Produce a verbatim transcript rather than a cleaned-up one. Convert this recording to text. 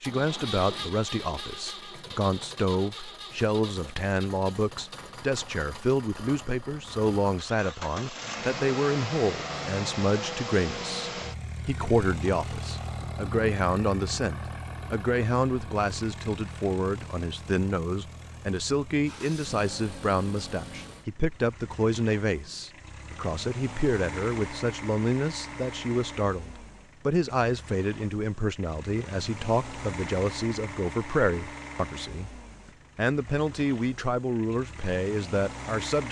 She glanced about the rusty office. Gaunt stove, shelves of tan law books, desk chair filled with newspapers so long sat upon that they were in holes and smudged to grayness. He quartered the office. A greyhound on the scent. A greyhound with glasses tilted forward on his thin nose and a silky, indecisive brown mustache. He picked up the cloisonné vase. Across it he peered at her with such loneliness that she was startled. But his eyes faded into impersonality as he talked of the jealousies of Gopher Prairie, democracy, and the penalty we tribal rulers pay is that our subjects